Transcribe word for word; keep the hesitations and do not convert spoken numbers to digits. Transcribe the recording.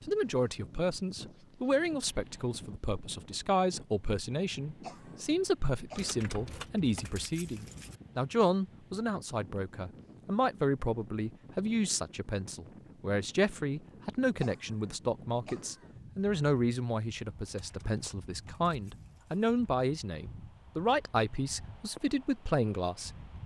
For the majority of persons, the wearing of spectacles for the purpose of disguise or personation seems a perfectly simple and easy proceeding. Now John was an outside broker and might very probably have used such a pencil, whereas Geoffrey had no connection with the stock markets, and there is no reason why he should have possessed a pencil of this kind, and known by his name. The right eyepiece was fitted with plain glass,